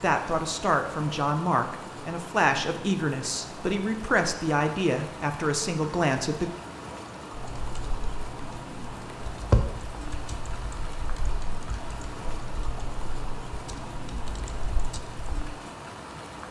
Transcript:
That brought a start from John Mark and a flash of eagerness, but he repressed the idea after a single glance at the...